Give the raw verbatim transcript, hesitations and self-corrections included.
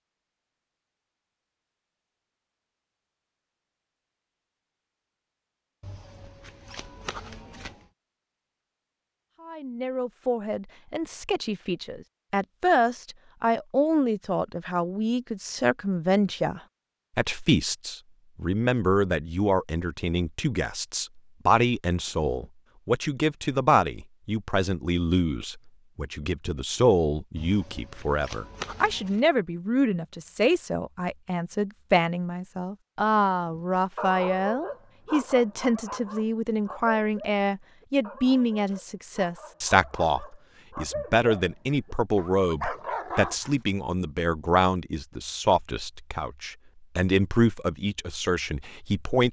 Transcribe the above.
High, narrow forehead and sketchy features. At first, I only thought of how we could circumvent ya. At feasts, remember that you are entertaining two guests, body and soul. What you give to the body, you presently lose. What you give to the soul, you keep forever. I should never be rude enough to say so, I answered, fanning myself. Ah, Raphael, he said tentatively with an inquiring air, yet beaming at his success. Sackcloth is better than any purple robe. That sleeping on the bare ground is the softest couch. And in proof of each assertion, he points